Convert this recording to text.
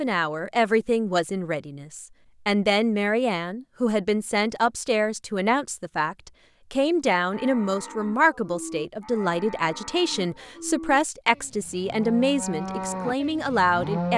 an hour, everything was in readiness, and then Mary Ann, who had been sent upstairs to announce the fact, came down in a most remarkable state of delighted agitation, suppressed ecstasy, and amazement, exclaiming aloud in